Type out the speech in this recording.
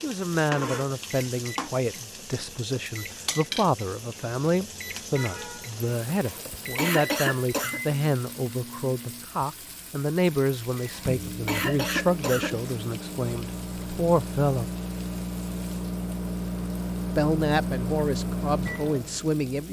He was a man of an unoffending, quiet disposition, the father of a family, but not the head of it. For in that family, the hen overcrowed the cock, and the neighbors, when they spake of the matter, shrugged their shoulders and exclaimed, "Poor fellow." Belknap and Horace Cobbs going swimming every